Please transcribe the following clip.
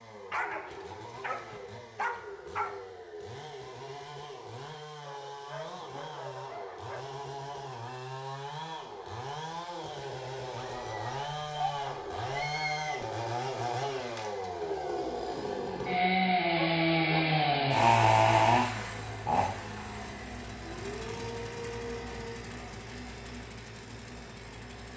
(no speech)